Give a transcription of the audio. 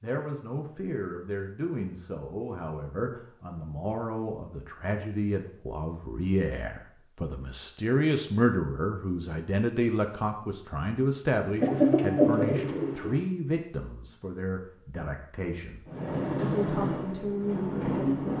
There was no fear of their doing so, however, on the morrow of the tragedy at Poivrières, for the mysterious murderer, whose identity Lecoq was trying to establish, had furnished 3 victims for their delectation. As they passed into a room at the head of the